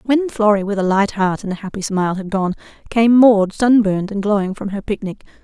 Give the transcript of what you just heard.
When Florrie, with a light heart and a happy smile, had gone, came Maud, sunburned and glowing from her picnic,